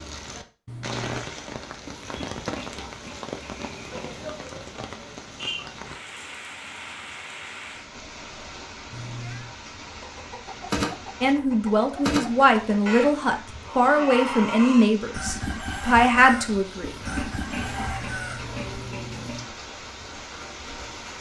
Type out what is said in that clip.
Man who dwelt with his wife in a little hut, far away from any neighbors. Pi had to agree.